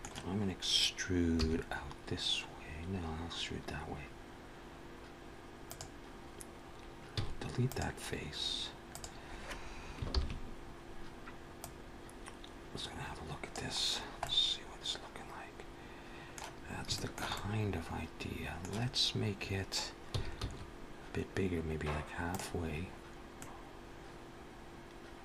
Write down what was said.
I'm going to extrude out this way. No, I'll extrude that way. Delete that face. Let's going to have a look at this. Let's see what it's looking like. That's the kind of idea. Let's make it a bit bigger, maybe like halfway.